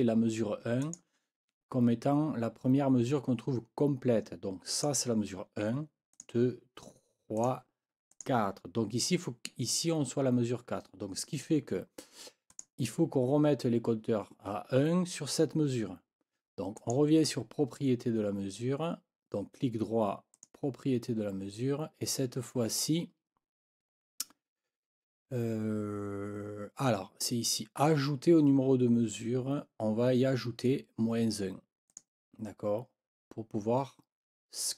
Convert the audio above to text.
la mesure 1 comme étant la première mesure qu'on trouve complète. Donc ça c'est la mesure 1, 2, 3, 4. Donc ici, il faut qu'ici on soit la mesure 4. Donc ce qui fait que il faut qu'on remette les compteurs à 1 sur cette mesure. Donc on revient sur propriété de la mesure. Donc clic droit, propriété de la mesure. Et cette fois-ci, alors c'est ici, ajouter au numéro de mesure. On va y ajouter -1. D'accord? Pour pouvoir